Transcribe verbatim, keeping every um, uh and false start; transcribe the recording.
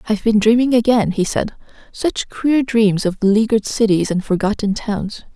"I've been dreaming again," he said. "Such queer dreams of beleaguered cities and forgotten towns.